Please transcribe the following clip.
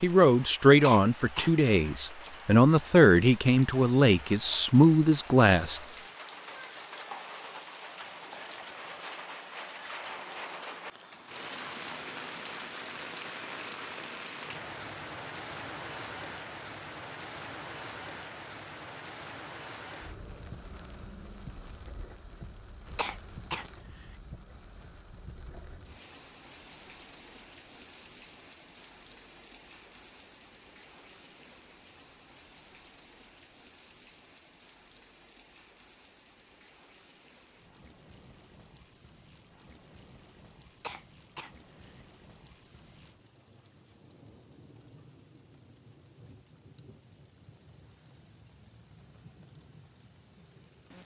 He rode straight on for 2 days, and on the third he came to a lake as smooth as glass.